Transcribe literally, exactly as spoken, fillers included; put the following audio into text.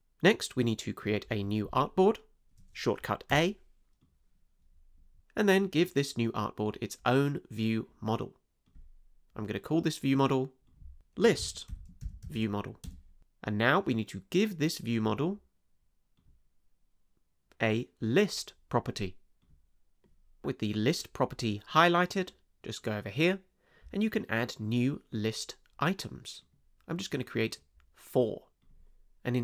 Next, we need to create a new artboard, shortcut A, and then give this new artboard its own view model. I'm going to call this view model list view model. And now we need to give this view model a list property. With the list property highlighted, just go over here and you can add new list items. I'm just going to create four.